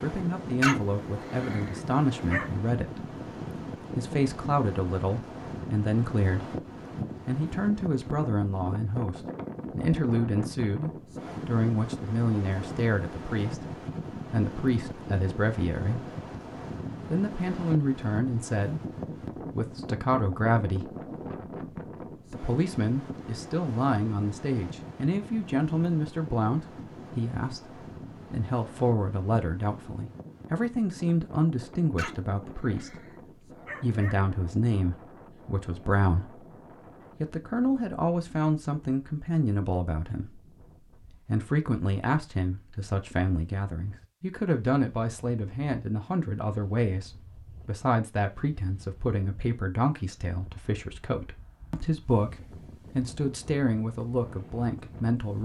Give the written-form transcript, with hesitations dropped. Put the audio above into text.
Ripping up the envelope with evident astonishment, he read it. His face clouded a little, and then cleared, and he turned to his brother-in-law and host. An interlude ensued, during which the millionaire stared at the priest, and the priest at his breviary. Then the pantaloon returned and said, with staccato gravity, "The policeman is still lying on the stage. Any of you gentlemen, Mr. Blount?" he asked, and held forward a letter doubtfully. Everything seemed undistinguished about the priest, even down to his name, which was Brown. Yet the colonel had always found something companionable about him, and frequently asked him to such family gatherings. You could have done it by sleight of hand in 100 other ways, besides that pretense of putting a paper donkey's tail to Fisher's coat. He dropped his book and stood staring with a look of blank mental